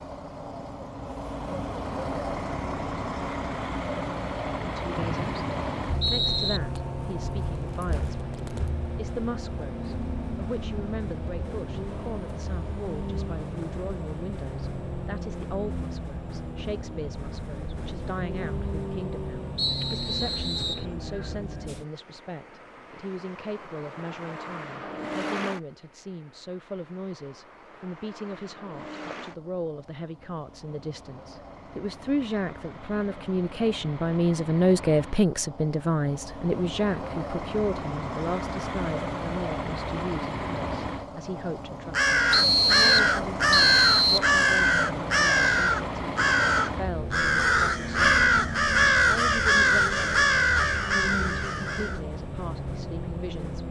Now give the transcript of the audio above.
2 days out. Next to that, he is speaking of violets. It's the musk rose, of which you remember the great bush in the corner of the south wall just by the blue drawing room windows. That is the old musk rose, Shakespeare's musk rose, which is dying out through the kingdom now. His perceptions became so sensitive in this respect that he was incapable of measuring time. Every moment had seemed so full of noises, from the beating of his heart up to the roll of the heavy carts in the distance. It was through Jacques that the plan of communication by means of a nosegay of pinks had been devised, and it was Jacques who procured him the last disguise that Camille was to use in Paris, as he hoped and trusted.